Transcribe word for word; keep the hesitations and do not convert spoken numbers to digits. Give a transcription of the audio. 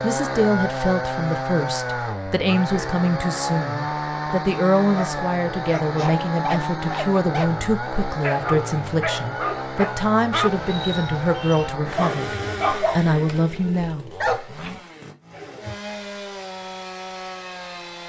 Missus Dale had felt from the first that Ames was coming too soon, that the Earl and the Squire together were making an effort to cure the wound too quickly after its infliction, that time should have been given to her girl to recover. And I will love you now.